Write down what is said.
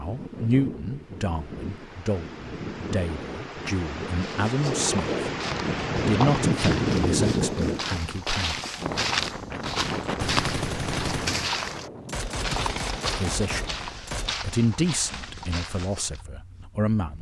Newton, Darwin, Dalton, Davy, Joule and Adam Smith did not offend this expert hanky-panky. Position, but indecent in a philosopher or a man